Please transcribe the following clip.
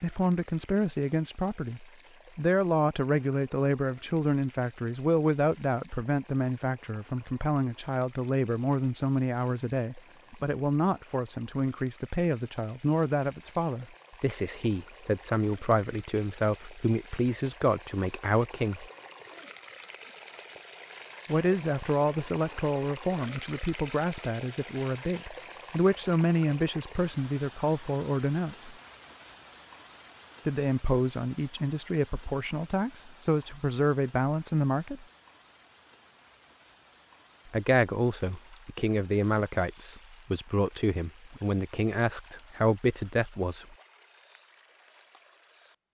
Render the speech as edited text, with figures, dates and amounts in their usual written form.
They formed a conspiracy against property. Their law to regulate the labor of children in factories will without doubt prevent the manufacturer from compelling a child to labor more than so many hours a day, but it will not force him to increase the pay of the child, nor that of its father. This is he, said Samuel privately to himself, whom it pleases God to make our king. What is, after all, this electoral reform which the people grasp at as if it were a bait, and which so many ambitious persons either call for or denounce? Did they impose on each industry a proportional tax, so as to preserve a balance in the market? Agag also, the king of the Amalekites, was brought to him, and when the king asked how bitter death was,